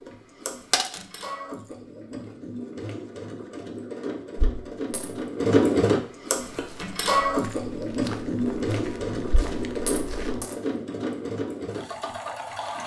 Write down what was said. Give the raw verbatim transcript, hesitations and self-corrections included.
(no speech)